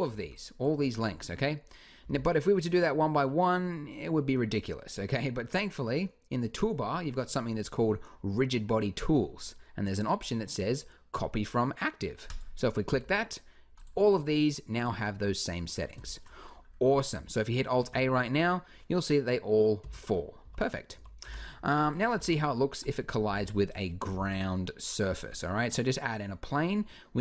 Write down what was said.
all these links, okay? But if we were to do that one by one, it would be ridiculous, okay? But thankfully, in the toolbar, you've got something that's called Rigid Body Tools. And there's an option that says Copy from Active. So if we click that, all of these now have those same settings. Awesome. So if you hit Alt-A right now, you'll see that they all fall. Perfect. Now let's see how it looks if it collides with a ground surface, all right? So just add in a plane.